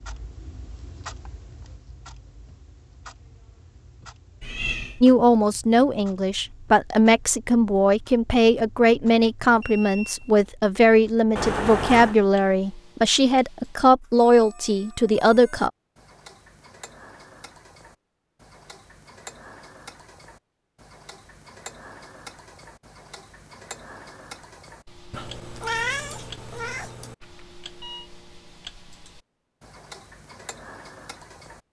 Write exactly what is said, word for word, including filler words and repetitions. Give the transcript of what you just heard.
You almost no English, but a Mexican boy can pay a great many compliments with a very limited vocabulary. But she had a cup loyalty to the other cup.